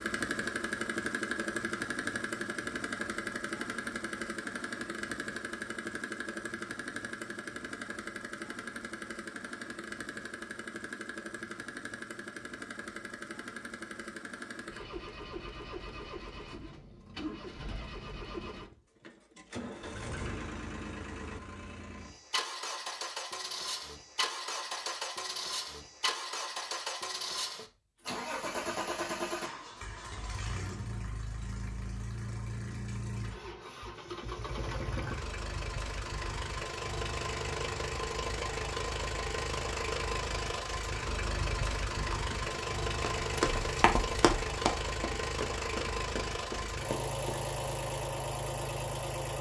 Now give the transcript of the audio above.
(no speech)